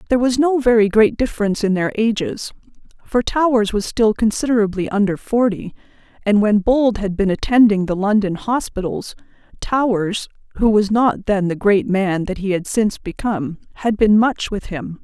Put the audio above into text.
There was no very great difference in their ages, for Towers was still considerably under 40, and when Bold had been attending the London hospitals, Towers, who was not then the great man that he had since become, had been much with him.